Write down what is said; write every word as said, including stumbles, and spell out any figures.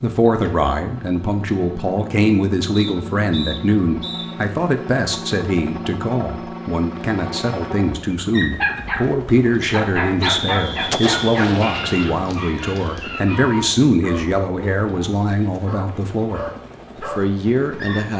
The fourth arrived, and punctual Paul came with his legal friend at noon. "I thought it best," said he, "to call. One cannot settle things too soon." Poor Peter shuddered in despair. His flowing locks he wildly tore, and very soon his yellow hair was lying all about the floor. For a year and a